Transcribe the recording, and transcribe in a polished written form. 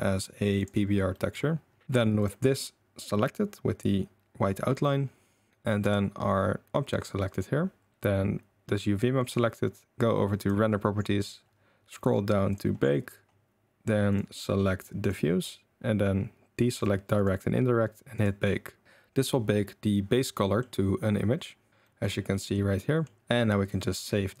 as a PBR texture. Then with this selected with the white outline, and then our object selected here, then this UV map selected, go over to render properties, scroll down to bake, then select diffuse, and then deselect direct and indirect and hit bake. This will bake the base color to an image, as you can see right here. And now we can just save